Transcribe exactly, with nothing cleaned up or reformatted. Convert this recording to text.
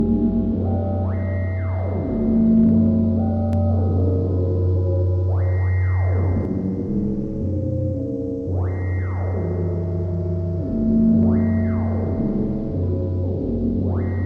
(no speech)